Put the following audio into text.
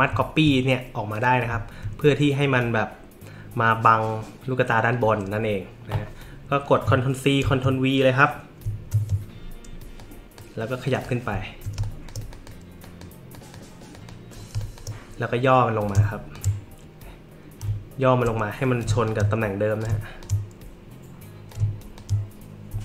สามารถ copy เนี่ยออกมาได้นะครับเพื่อที่ให้มันแบบมาบังลูกตาด้านบนนั่นเองนะก็กด Ctrl C Ctrl V เลยครับแล้วก็ขยับขึ้นไปแล้วก็ย่อมันลงมาครับย่อมันลงมาให้มันชนกับตำแหน่งเดิมนะฮะ